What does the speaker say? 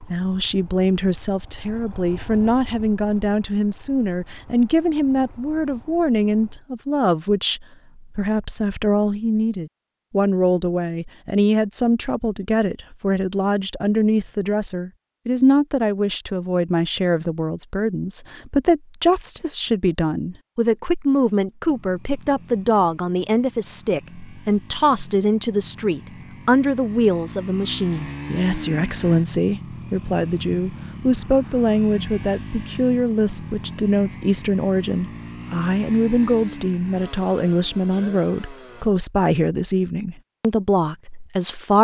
Now she blamed herself terribly for not having gone down to him sooner and given him that word of warning and of love which perhaps after all he needed. One rolled away, and he had some trouble to get it, for it had lodged underneath the dresser. It is not that I wish to avoid my share of the world's burdens, but that justice should be done. With a quick movement, Cooper picked up the dog on the end of his stick and tossed it into the street, under the wheels of the machine. "Yes, Your Excellency," replied the Jew, who spoke the language with that peculiar lisp which denotes Eastern origin. "I and Reuben Goldstein met a tall Englishman on the road, close by here this evening." The block, as far